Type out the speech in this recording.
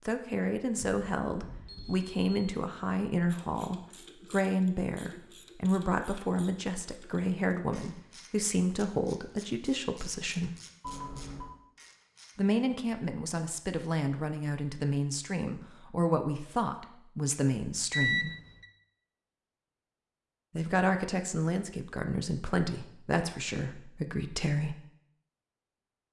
Though carried and so held, we came into a high inner hall, gray and bare, and were brought before a majestic gray-haired woman who seemed to hold a judicial position. The main encampment was on a spit of land running out into the main stream, or what we thought was the main stream. They've got architects and landscape gardeners in plenty, that's for sure, agreed Terry.